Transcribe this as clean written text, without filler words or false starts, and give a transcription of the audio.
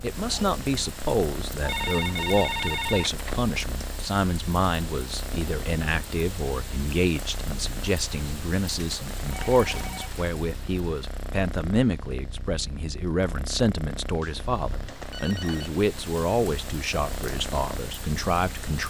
It must not be supposed that during the walk to the place of punishment, Simon's mind was either inactive or engaged in suggesting grimaces and contortions wherewith he was pantomimically expressing his irreverent sentiments toward his father, and whose wits were always too sharp for his father's, contrived to control